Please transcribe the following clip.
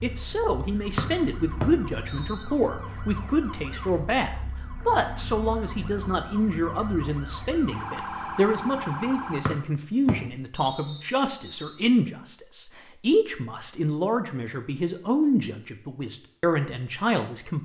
If so, he may spend it with good judgment or poor, with good taste or bad. But, so long as he does not injure others in the spending of it, there is much vagueness and confusion in the talk of justice or injustice. Each must, in large measure, be his own judge of the wisdom. Parent and child is